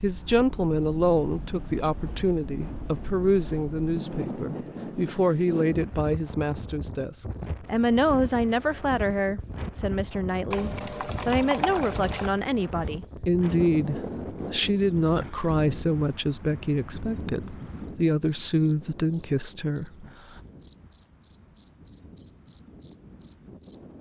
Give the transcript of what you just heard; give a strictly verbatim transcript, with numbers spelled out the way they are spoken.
His gentleman alone took the opportunity of perusing the newspaper before he laid it by his master's desk. "Emma knows I never flatter her," said Mister Knightley, "but I meant no reflection on anybody." Indeed, she did not cry so much as Becky expected. The other soothed and kissed her.